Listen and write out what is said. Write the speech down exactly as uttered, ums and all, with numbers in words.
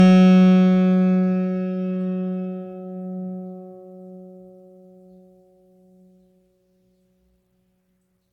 (no speech)